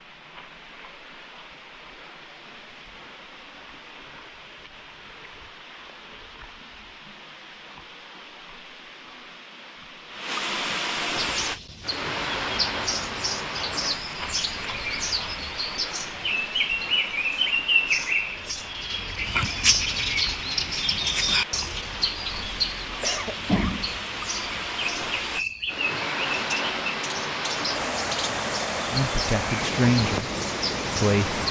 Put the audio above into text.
Detected stranger, place